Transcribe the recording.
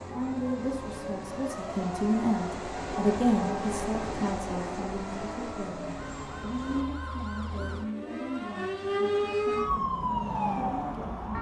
Finally, this resource also came to an end, and again he sought counsel from the beautiful girl.